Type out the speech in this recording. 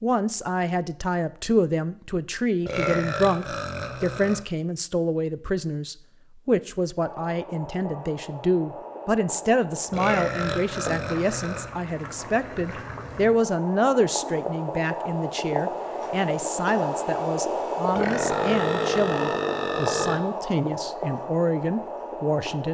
Once I had to tie up 2 of them to a tree for getting drunk. Their friends came and stole away the prisoners, which was what I intended they should do. But instead of the smile and gracious acquiescence I had expected, there was another straightening back in the chair and a silence that was ominous and chilling. It was simultaneous in Oregon, Washington,